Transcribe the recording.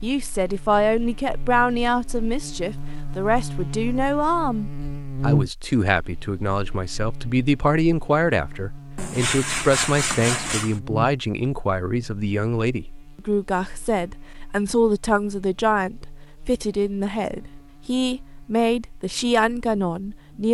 You said if I only kept Brownie out of mischief, the rest would do no harm. I was too happy to acknowledge myself to be the party inquired after, and to express my thanks for the obliging inquiries of the young lady. Grugach said, and saw the tongues of the giant fitted in the head. He made the Shian Ganon kneel